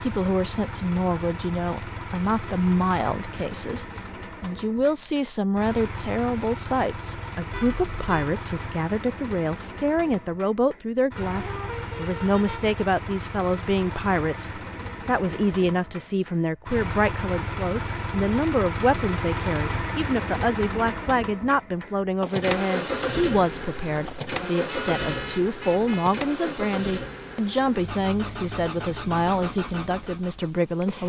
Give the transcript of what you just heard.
People who are sent to Norwood, you know, are not the mild cases, and you will see some rather terrible sights." A group of pirates was gathered at the rail, staring at the rowboat through their glass. There was no mistake about these fellows being pirates. That was easy enough to see from their queer bright-colored clothes and the number of weapons they carried, even if the ugly black flag had not been floating over their heads. He was prepared to the extent of 2 full noggins of brandy. "Jumpy things," he said with a smile as he conducted Mr. Briggerland